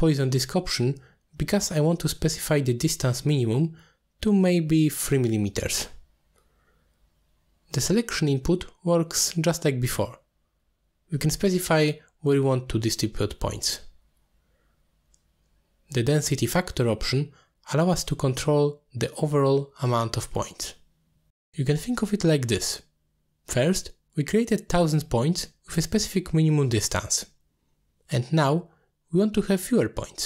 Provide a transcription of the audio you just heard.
poison disk option because I want to specify the distance minimum to maybe 3 mm. The selection input works just like before. We can specify where we want to distribute points. The density factor option allows us to control the overall amount of points. You can think of it like this. First, we created 1000 points with a specific minimum distance. And now we want to have fewer points.